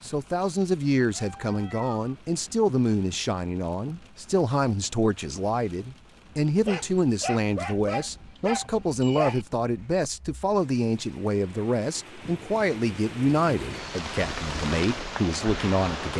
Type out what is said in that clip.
So thousands of years have come and gone, and still the moon is shining on, still Hymen's torch is lighted. And hitherto in this land of the West, most couples in love have thought it best to follow the ancient way of the rest and quietly get united. But the captain of the mate, who is looking on at the